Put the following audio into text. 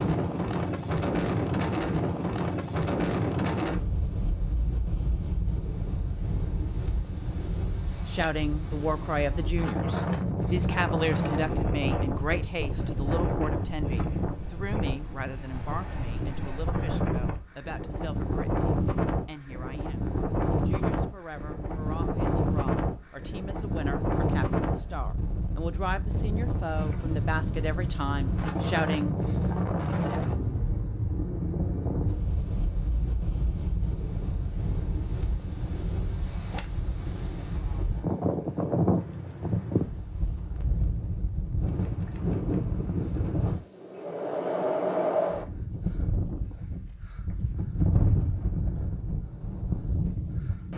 Shouting the war cry of the juniors, these cavaliers conducted me in great haste to the little port of Tenby, threw me, rather than embarked me, into a little fishing boat, about to sail for Brittany, and here I am. Juniors forever, hurrah, fancy hurrah. Our team is a winner, our captain's a star, and we'll drive the senior foe from the basket every time, shouting,